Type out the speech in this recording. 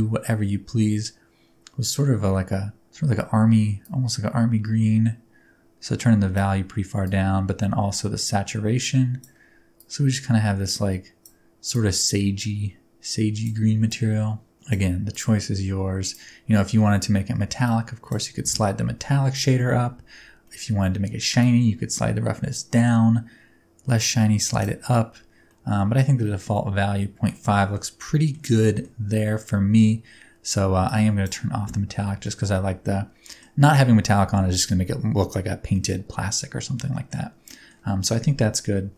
do whatever you please. It was sort of like an army, almost like an army green. So turning the value pretty far down, but then also the saturation. So we just kind of have this like sort of sagey green material. Again, the choice is yours. You know, if you wanted to make it metallic, of course you could slide the metallic shader up. If you wanted to make it shiny, you could slide the roughness down. Less shiny, slide it up. But I think the default value 0.5 looks pretty good there for me. So I am going to turn off the metallic just because I like not having metallic on is just going to make it look like a painted plastic or something like that. So I think that's good.